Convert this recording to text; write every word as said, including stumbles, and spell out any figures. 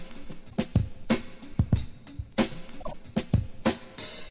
(no speech)